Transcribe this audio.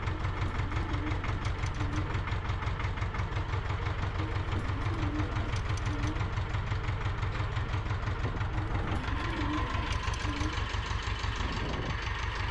(no speech)